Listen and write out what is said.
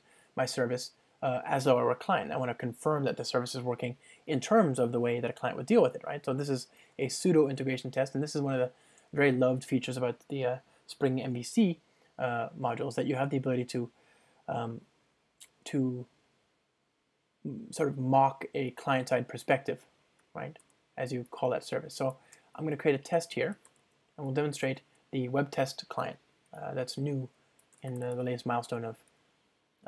my service as though I were a client. I want to confirm that the service is working in terms of the way that a client would deal with it, right? So this is a pseudo integration test, and this is one of the very loved features about the Spring MVC modules, that you have the ability to sort of mock a client-side perspective, right, as you call that service. So I'm going to create a test here, and we'll demonstrate the web test client that's new in the latest milestone of